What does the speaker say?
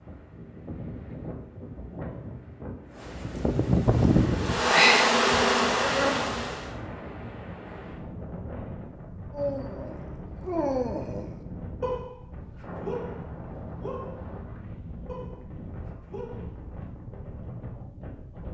(no speech)